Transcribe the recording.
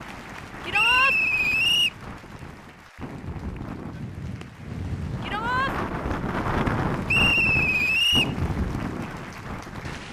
Get off! Get off!